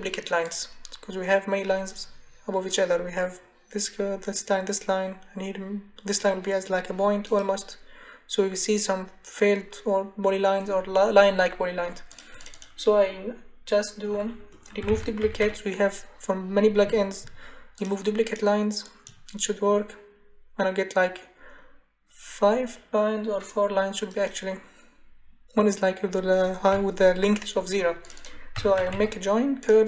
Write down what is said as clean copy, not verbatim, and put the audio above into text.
duplicate lines, because we have many lines above each other. We have this line, and here this line will be as like a point almost. So we see some failed or polylines or line-like polylines. So I just do remove duplicates. We have from many plugins remove duplicate lines. It should work, and I get like 5 lines or 4 lines should be actually. One is like with the linkage of 0. So I make a join curve